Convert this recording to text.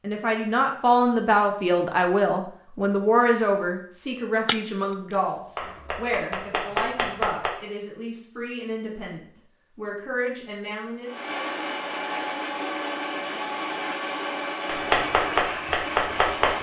And if I do not fall on the battlefield, I will, when the war is over, seek a refuge among the Gauls, where, if the life is rough, it is at least free and independent, where courage and manliness...